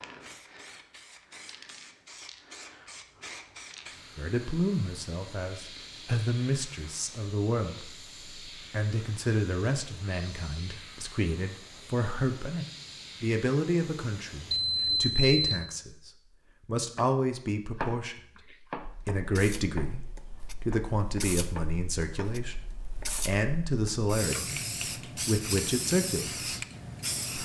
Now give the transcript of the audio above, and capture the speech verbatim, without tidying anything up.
Where to plume herself as, as the mistress of the world, and to consider the rest of mankind as created for her benefit. The ability of a country to pay taxes must always be proportioned, in a great degree, to the quantity of money in circulation, and to the celerity with which it circulates.